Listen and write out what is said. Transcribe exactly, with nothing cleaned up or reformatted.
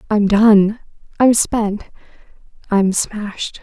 I'm done. I'm spent. I'm smashed.